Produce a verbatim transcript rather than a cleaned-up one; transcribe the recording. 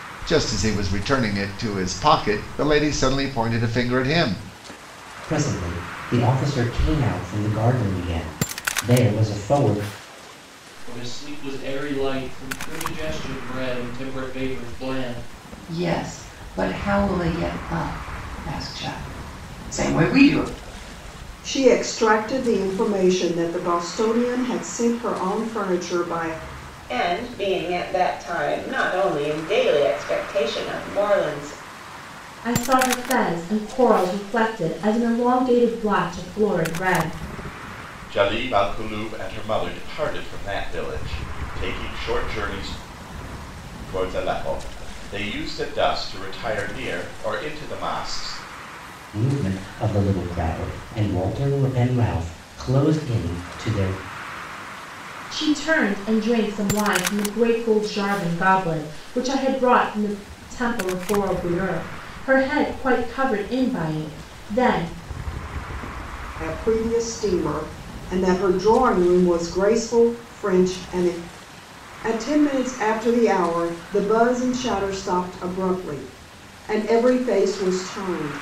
Just as he was returning it to his pocket, the lady suddenly pointed a finger at him. Presently, the officer came out from the guardroom again. There was a forward. When his sleep was airy light, from indigestion bred and temperate vapors bland. Yes, but how will they get up? Asked Jack. Same way we do it. She extracted the information that the Bostonian had sent her own furniture by, and being at that time not only in daily expectation of Moreland's. I saw her fez and corals reflected as an elongated blotch of florid red. Jalib al-Qulub and her mother departed from that village, taking short journeys towards Aleppo. They used at dusk to retire near or into the mosques. Movement of the little crowd, and Walter and Ralph closed in to their... She turned and drank some wine from the great gold Jarvan goblet, which I had brought from the temple of Borobudur, her head quite covered in by it. Then... a previous steamer, and that her drawing room was graceful, French, and... It. At ten minutes after the hour, the buzz and chatter stopped abruptly, and every face was turned.